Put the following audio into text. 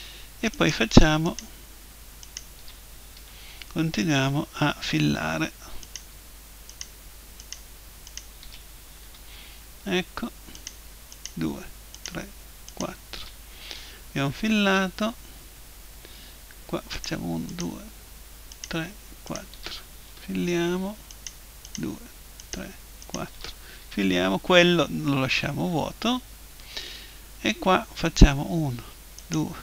e poi continuiamo a fillare. Ecco, 2, 3, 4, abbiamo fillato, qua facciamo 1, 2, 3, 4, filliamo, 2, 3, 4, filliamo, quello lo lasciamo vuoto, e qua facciamo 1, 2,